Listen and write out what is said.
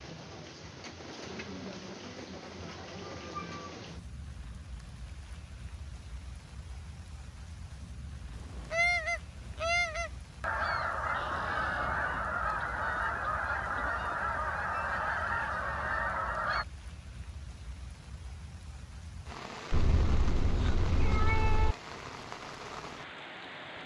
(no speech)